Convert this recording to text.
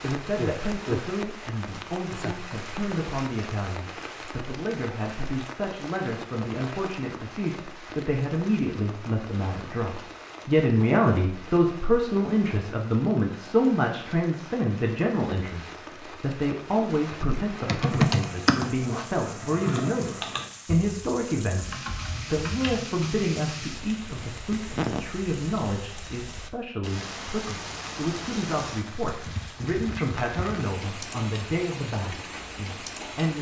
It is said that Prince Louis and Onza had turned upon the Italians, but the latter had produced such letters from the unfortunate deceased that they had immediately let the matter drop. Yet in reality, those personal interests of the moment so much transcend the general interests that they always prevent the public interest from being felt or even noticed. In historic events, the rule forbidding us to eat of the fruit of the tree of knowledge is specially applicable. It was Kutuzov's report, written from Tatarinova on the day of the battle, and